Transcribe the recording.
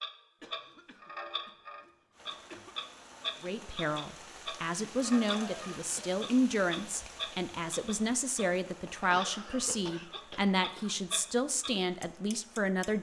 Great peril, as it was known that he was still in durance, and as it was necessary that the trial should proceed, and that he should still stand at least for another